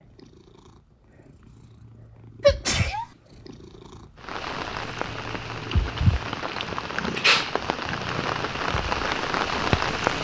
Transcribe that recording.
(no speech)